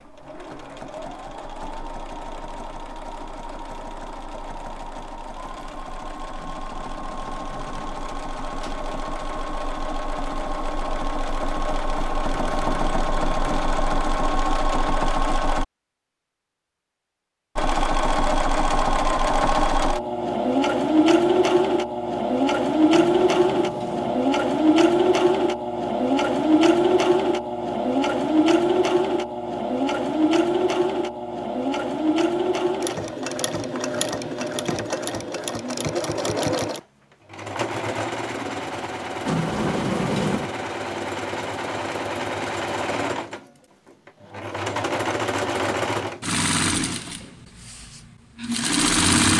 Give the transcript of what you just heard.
(no speech)